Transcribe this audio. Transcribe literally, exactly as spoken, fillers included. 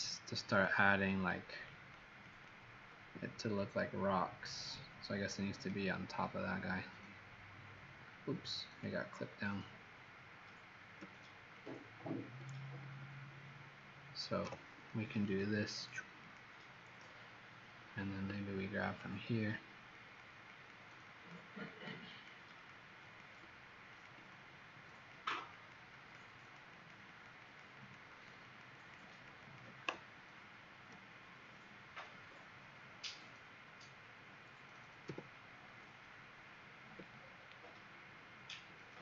to start adding like it to look like rocks. So I guess it needs to be on top of that guy. Oops, I got clipped down. So we can do this, and then maybe we grab from here.